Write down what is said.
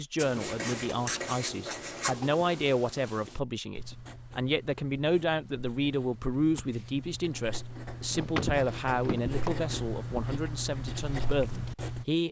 journal with the ICES had no idea whatever of publishing it, and yet there can be no doubt that the reader will peruse with the deepest interest the simple tale of how, in a little vessel of 170 tons burthen, he